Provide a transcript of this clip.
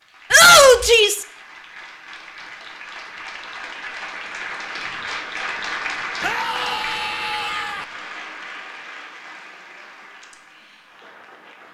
Oh, jeez!